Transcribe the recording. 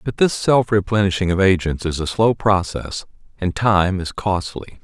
But this self-replenishing of agents is a slow process, and time is costly.